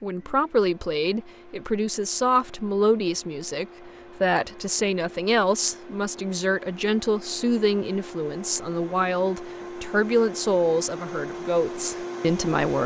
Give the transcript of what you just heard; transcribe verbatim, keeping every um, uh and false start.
When properly played, it produces soft, melodious music that, to say nothing else, must exert a gentle, soothing influence on the wild, turbulent souls of a herd of goats. Into my world.